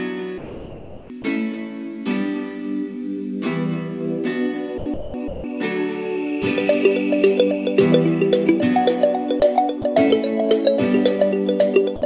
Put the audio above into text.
(no speech)